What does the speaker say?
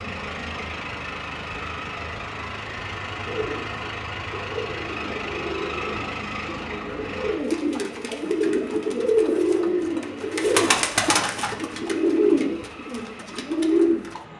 (no speech)